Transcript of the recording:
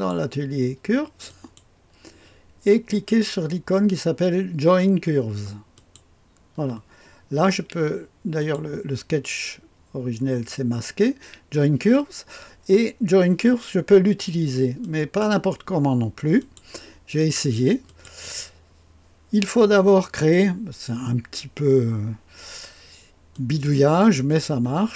dans l'atelier Curves et cliquer sur l'icône qui s'appelle Join Curves. Voilà. Là, je peux, d'ailleurs, le sketch originel s'est masqué, Join Curves. Et Join Curves, je peux l'utiliser, mais pas n'importe comment non plus. J'ai essayé. Il faut d'abord créer, c'est un petit peu bidouillage, mais ça marche.